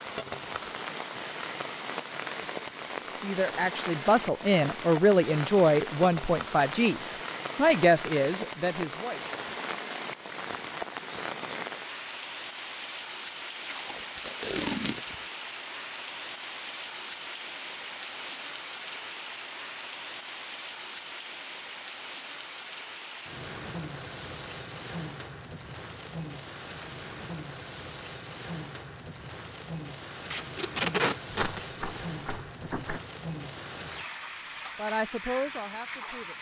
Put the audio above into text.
either actually bustle in or really enjoy 1.5 Gs. My guess is that his wife but I suppose I'll have to prove it.